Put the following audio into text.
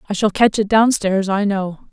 I shall catch it downstairs, I know.